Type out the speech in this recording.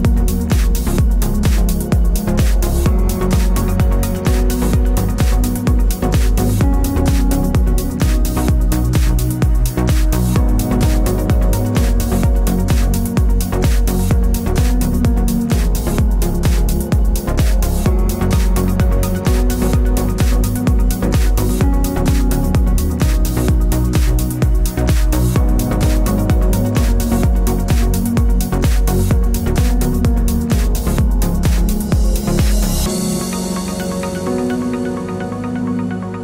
(no speech)